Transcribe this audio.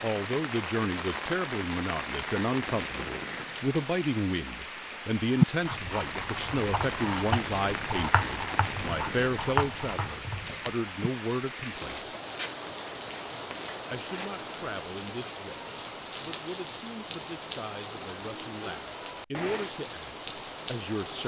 Although the journey was terribly monotonous and uncomfortable, with a biting wind and the intense white of the snow affecting one's eyes painfully, my fair fellow traveler uttered no word of complaint. I should not travel in this way, but would assume the disguise of a Russian lad, in order to act as your servant.